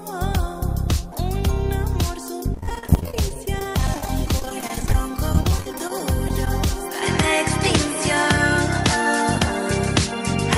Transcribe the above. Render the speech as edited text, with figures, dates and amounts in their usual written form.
(no speech)